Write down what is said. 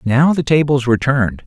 Now the tables were turned.